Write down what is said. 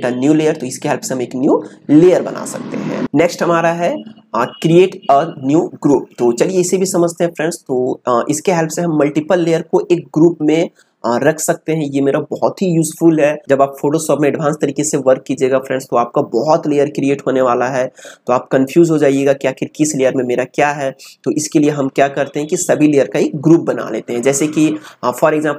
New layer, तो इसके help से हम एक न्यू लेयर बना सकते हैं। नेक्स्ट हमारा है क्रिएट अ न्यू ग्रुप। तो चलिए इसे भी समझते हैं फ्रेंड्स। तो इसके हेल्प से हम मल्टीपल लेयर को एक ग्रुप में रख सकते हैं। ये मेरा बहुत ही यूजफुल है। जब आप फोटोशॉप में एडवांस तरीके से वर्क कीजिएगा फ्रेंड्स, तो आपका बहुत लेयर क्रिएट होने वाला है, तो आप कंफ्यूज हो जाइएगा कि आखिर किस लेयर में मेरा क्या है। तो इसके लिए हम क्या करते हैं कि सभी लेयर का एक ग्रुप बना लेते हैं। जैसे कि फॉर एग्जांपल